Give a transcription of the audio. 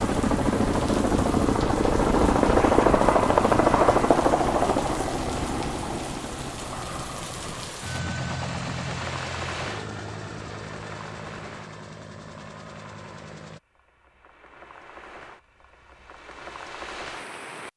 (no speech)